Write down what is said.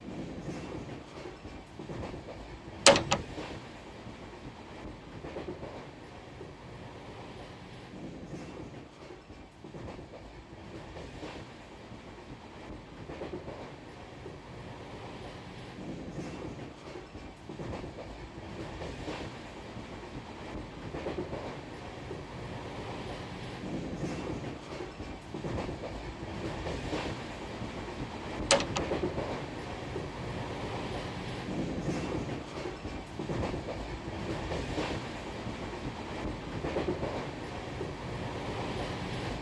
(no speech)